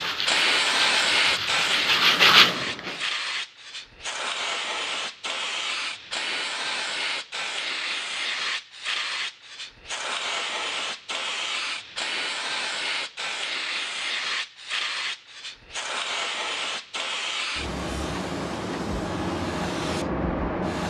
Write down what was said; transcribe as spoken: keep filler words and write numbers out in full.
(no speech)